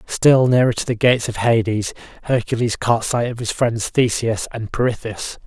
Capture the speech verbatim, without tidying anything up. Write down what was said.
Still nearer to the gates of Hades, Hercules caught sight of his friends Theseus and Pirithous.